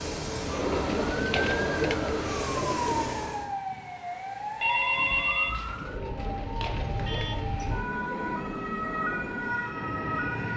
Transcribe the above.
(no speech)